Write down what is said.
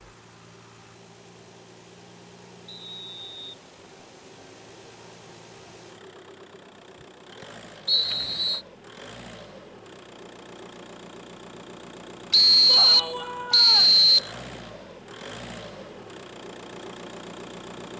(no speech)